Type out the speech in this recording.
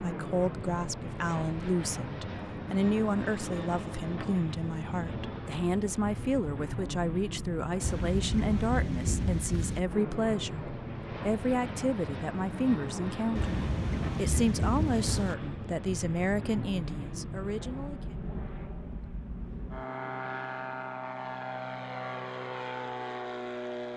My cold grasp of Alan loosened, and a new unearthly love of him bloomed in my heart. The hand is my feeler with which I reach through isolation and darkness and seize every pleasure, every activity that my fingers encounter. It seems almost certain that these American Indians originally came.